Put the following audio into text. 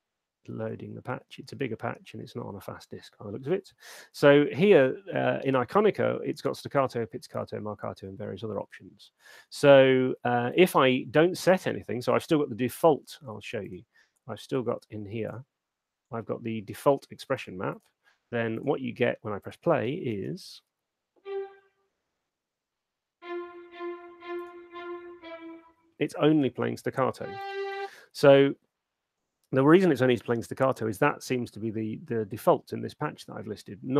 loading the patch. It's a bigger patch and it's not on a fast disk by the looks of it. So here in Iconica, it's got staccato, pizzicato, marcato, and various other options. So if I don't set anything, so I've still got the default, I'll show you. I've still got in here, I've got the default expression map. Then what you get when I press play is it's only playing staccato. So the reason it's only playing staccato is that seems to be the default in this patch that I've listed.